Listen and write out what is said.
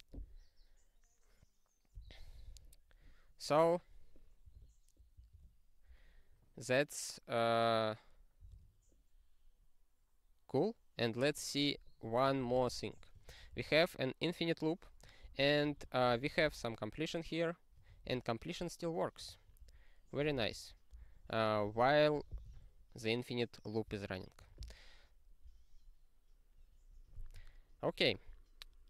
So that's cool. And let's see one more thing. We have an infinite loop, and we have some completion here, and completion still works. Very nice. While the infinite loop is running. Okay,